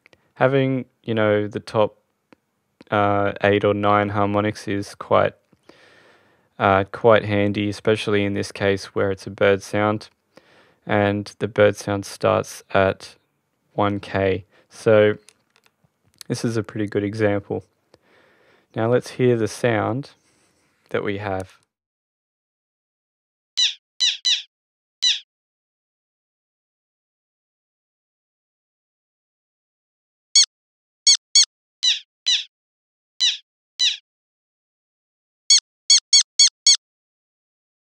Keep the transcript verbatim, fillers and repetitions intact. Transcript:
having, you know, the top uh, eight or nine harmonics is quite uh, quite handy, especially in this case where it's a bird sound, and the bird sound starts at one K. So this is a pretty good example. Now let's hear the sound that we have.